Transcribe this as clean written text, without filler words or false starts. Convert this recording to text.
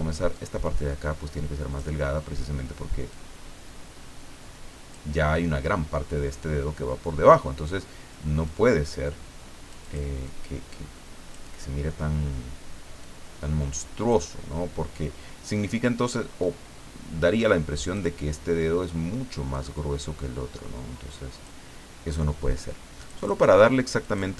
comenzar, esta parte de acá pues tiene que ser más delgada, precisamente porque ya hay una gran parte de este dedo que va por debajo. Entonces no puede ser que se mire tan monstruoso, ¿no? Porque significa entonces, o daría la impresión de que este dedo es mucho más grueso que el otro, ¿no? Entonces eso no puede ser. Solo para darle exactamente